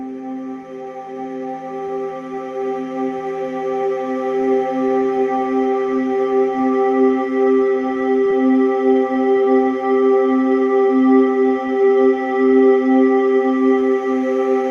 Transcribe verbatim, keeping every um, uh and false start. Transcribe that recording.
(no speech)